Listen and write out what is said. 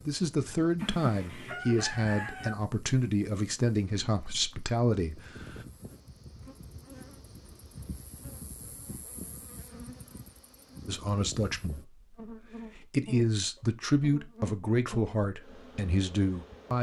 This is the third time he has had an opportunity of extending his hospitality. This honest Dutchman. It is the tribute of a grateful heart and his due.